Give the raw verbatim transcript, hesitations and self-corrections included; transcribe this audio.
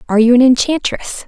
Are you an enchantress?